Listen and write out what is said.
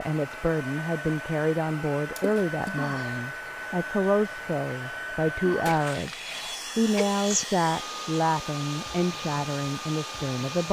and its burden had been carried on board early that morning at Korosko by 2 Arabs, who now sat laughing and chattering in the stern of the boat.